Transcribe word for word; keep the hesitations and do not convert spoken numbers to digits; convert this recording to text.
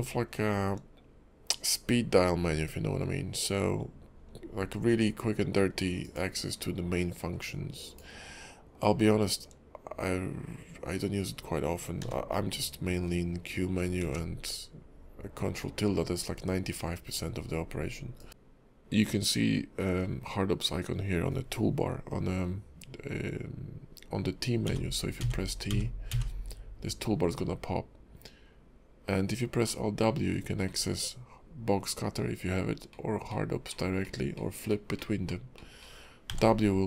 of like a speed dial menu, if you know what I mean. So like really quick and dirty access to the main functions. I'll be honest, I, I don't use it quite often. I, I'm just mainly in Q menu and Control tilde. That's like ninety-five percent of the operation. You can see um, Hardops icon here on the toolbar on the um, on the T menu. So if you press T, this toolbar is gonna pop. And if you press Alt W, you can access box cutter if you have it, or Hardops directly, or flip between them. W will